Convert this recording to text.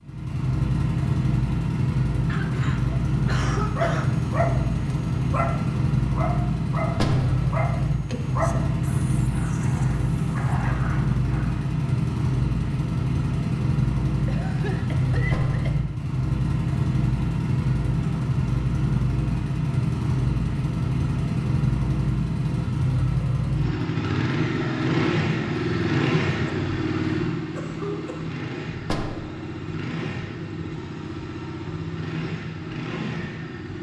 (no speech)